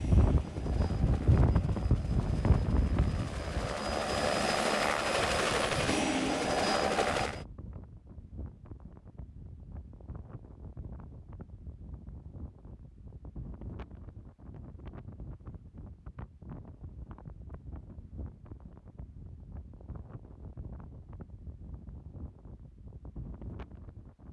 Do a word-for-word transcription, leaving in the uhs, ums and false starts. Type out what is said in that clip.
(no speech)